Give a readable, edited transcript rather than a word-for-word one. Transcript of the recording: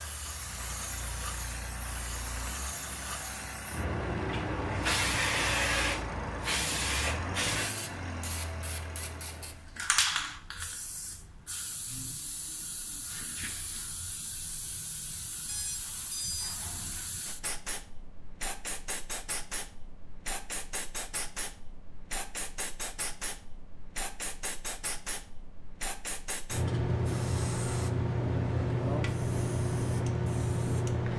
(no speech)